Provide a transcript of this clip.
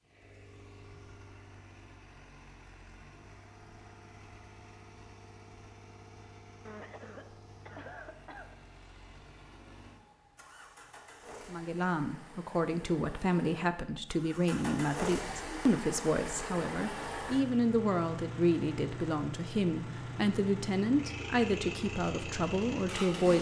Magellan, according to what family happened to be reigning in Madrid. None of his voice, however, even in the world it really did belong to him and the lieutenant, either to keep out of trouble or to avoid